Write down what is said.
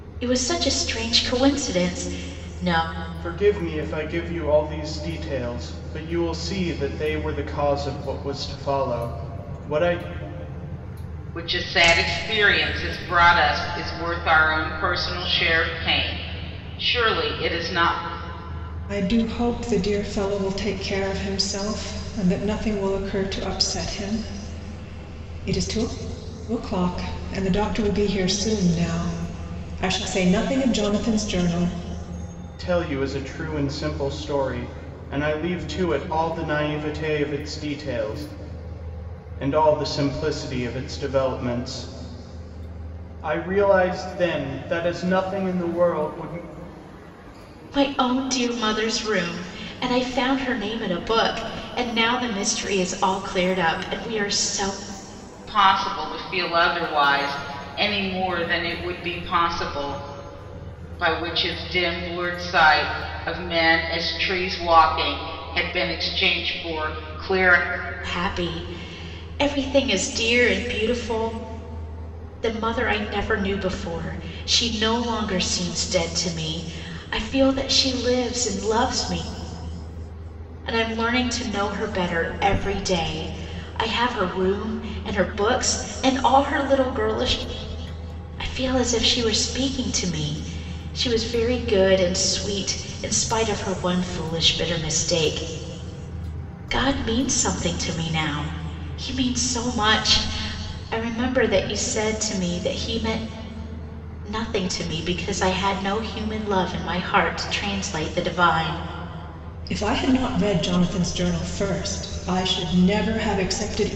It was such a strange coincidence. No. Forgive me if I give you all these details, but you will see that they were the cause of what was to follow. Which a sad experience has brought us is worth our own personal share of pain. Surely it is not. I do hope the dear fellow will take care of himself, and that nothing will occur to upset him. It is 2 o'clock, and the doctor will be here soon now. I shall say nothing of Jonathan's journal. Tell you is a true and simple story, and I leave to it all the naivete of its details, and all the simplicity of its developments. I realized then that as nothing in the world would... My own dear mother's room, and I found her name in a book, and now the mystery is all cleared up, and we are so... Possible to feel otherwise, any more than it would be possible, by which his dim blurred sight of men as trees walking had been exchanged for clear and happy. Everything is dear and beautiful. The mother I never knew before, she no longer seems dead to me. I feel that she lives and loves me, and I'm learning to know her better every day. I have her room and her books and all her little girlish... I feel as if she were speaking to me. She was very good and sweet in spite of her one foolish, bitter mistake. God means something to me now. He means so much. I remember that you said to me that he meant nothing to me because I had no human love in my heart to translate the divine. If I had not read Jonathan's journal first, I should never have accepted